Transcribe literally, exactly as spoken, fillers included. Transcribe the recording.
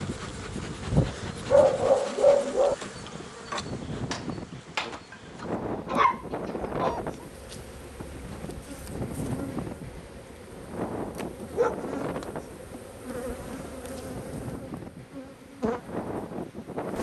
(no speech)